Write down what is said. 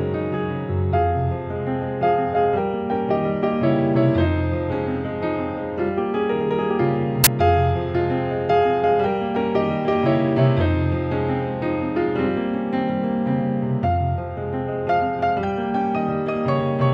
(no speech)